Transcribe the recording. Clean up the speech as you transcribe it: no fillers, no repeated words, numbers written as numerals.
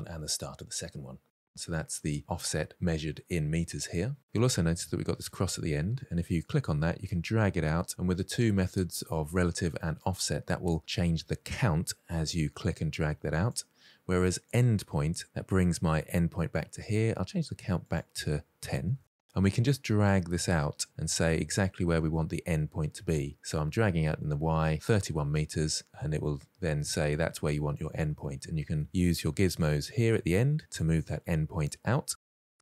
and the start of the second one. So that's the offset measured in meters here. You'll also notice that we've got this cross at the end, and if you click on that, you can drag it out, and with the two methods of relative and offset, that will change the count as you click and drag that out. Whereas endpoint, that brings my endpoint back to here. I'll change the count back to 10. And we can just drag this out and say exactly where we want the endpoint to be. So I'm dragging out in the Y 31 meters, and it will then say that's where you want your endpoint. And you can use your gizmos here at the end to move that endpoint out.